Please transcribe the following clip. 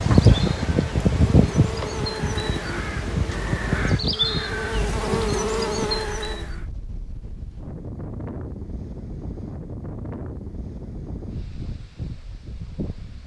(no speech)